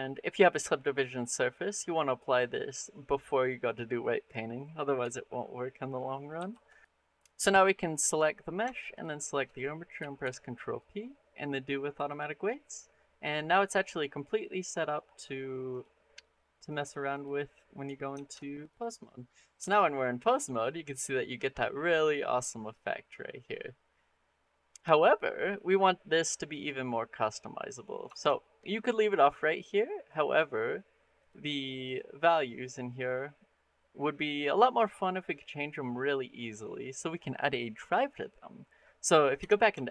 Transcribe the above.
And if you have a subdivision surface, you want to apply this before you go to do white painting, otherwise it won't work in the long run. So now we can select the mesh, and then select the armature and press Ctrl P, and then do with automatic weights. And now it's actually completely set up to mess around with when you go into post mode. So now when we're in post mode, you can see that you get that really awesome effect right here. However, we want this to be even more customizable. So you could leave it off right here. However, the values in here would be a lot more fun if we could change them really easily, so we can add a drive to them. So if you go back into